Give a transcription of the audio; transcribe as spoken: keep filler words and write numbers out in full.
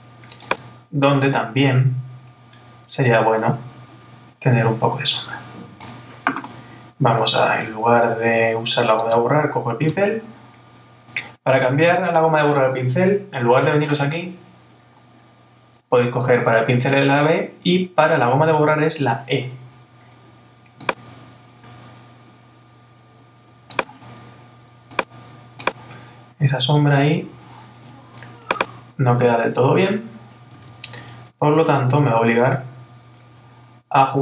donde también sería bueno tener un poco de sombra. Vamos a, en lugar de usar la goma de borrar, cojo el pincel. Para cambiar la goma de borrar al pincel, en lugar de veniros aquí, podéis coger para el pincel la B y para la goma de borrar es la E. Esa sombra ahí no queda del todo bien, por lo tanto me va a obligar a jugar